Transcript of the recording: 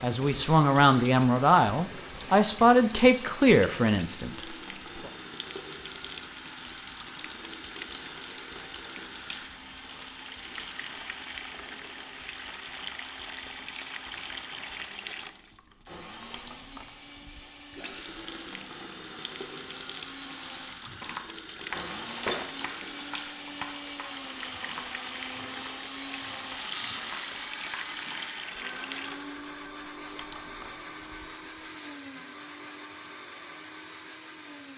As we swung around the Emerald Isle, I spotted Cape Clear for an instant.